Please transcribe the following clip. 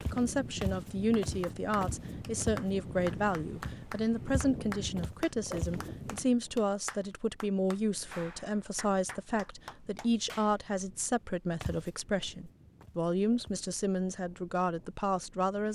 conception of the unity of the arts is certainly of great value, but in the present condition of criticism, it seems to us that it would be more useful to emphasize the fact that each art has its separate method of expression. Volumes, Mr. Symonds had regarded the past rather as